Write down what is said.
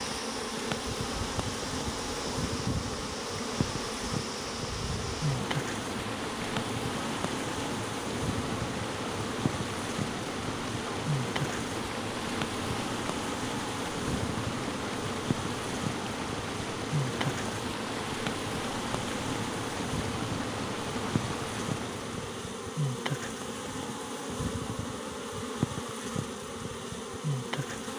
(no speech)